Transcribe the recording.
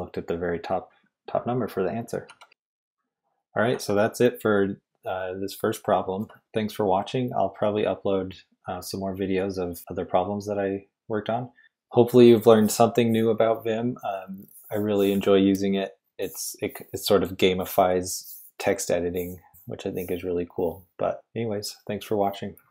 looked at the very top number for the answer. All right, so that's it for this first problem. Thanks for watching. I'll probably upload some more videos of other problems that I worked on. Hopefully you've learned something new about Vim. I really enjoy using it. It sort of gamifies text editing, which I think is really cool. But anyways, thanks for watching.